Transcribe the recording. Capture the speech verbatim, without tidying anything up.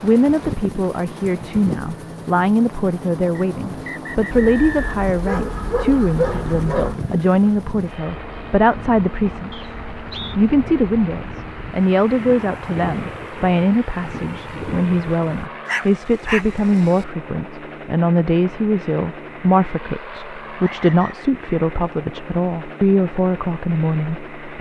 Women of the people are here too now, lying in the portico there waiting. But for ladies of higher rank, two rooms have been built, adjoining the portico, but outside the precincts. You can see the windows, and the elder goes out to them by an inner passage when he's well enough. His fits were becoming more frequent, and on the days he was ill, Marfa cooked, which did not suit Fyodor Pavlovich at all. Three or four o'clock in the morning,